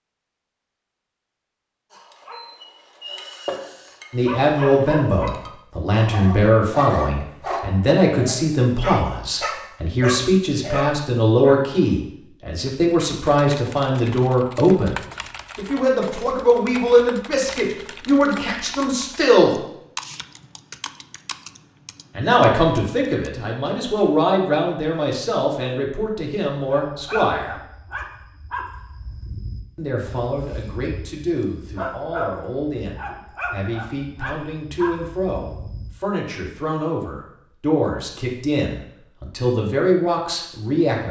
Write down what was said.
The Admiral Benbow, the lantern-bearer following, and then I could see them pause, and hear speeches passed in a lower key, as if they were surprised to find the door open. "If you had the pluck of a weevil in a biscuit, you would catch them still." And now I come to think of it, I might as well ride round there myself and report to him or Squire. There followed a great to-do through all our old inn, heavy feet pounding to and fro, furniture thrown over, doors kicked in, until the very rocks re-echoed.